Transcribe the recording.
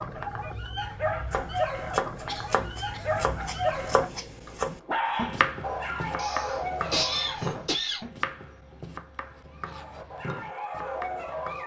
(no speech)